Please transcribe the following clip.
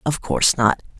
Of course not.